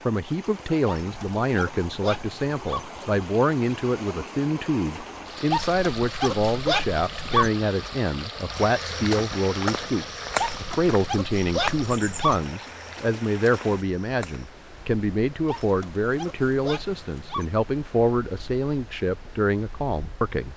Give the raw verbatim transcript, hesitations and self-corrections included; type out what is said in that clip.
From a heap of tailings, the miner can select a sample by boring into it with a thin tube, inside of which revolves a shaft carrying at its end a flat steel rotary scoop. A cradle containing two hundred tons, as may therefore be imagined, can be made to afford very material assistance in helping forward a sailing ship during a calm working.